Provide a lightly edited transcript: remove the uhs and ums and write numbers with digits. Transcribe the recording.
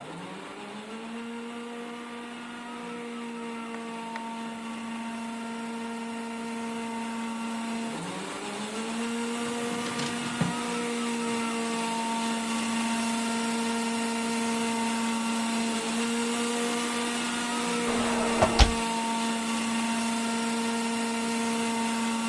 (no speech)